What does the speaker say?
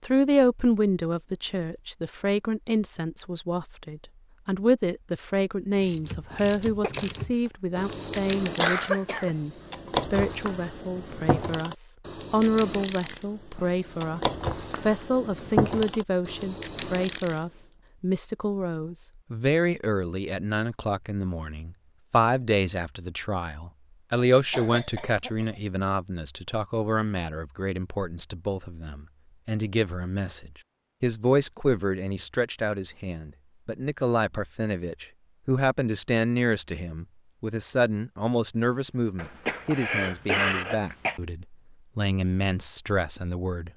Through the open window of the church the fragrant incense was wafted, and with it the fragrant names of her who was conceived without stain of original sin. Spiritual vessel, pray for us. Honourable vessel, pray for us. Vessel of singular devotion, pray for us. Mystical Rose. Very early, at 9 o'clock in the morning, 5 days after the trial, Alyosha went to Katerina Ivanovna's to talk over a matter of great importance to both of them, and to give her a message. His voice quivered and he stretched out his hand, but Nikolai Parfenovitch, who happened to stand nearest to him, with a sudden, almost nervous movement, hid his hands behind his back, laying immense stress on the word